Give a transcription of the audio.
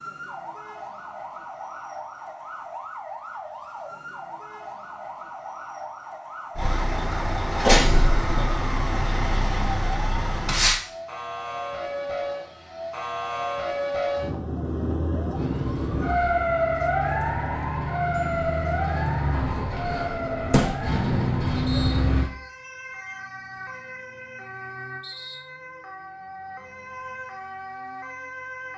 (no speech)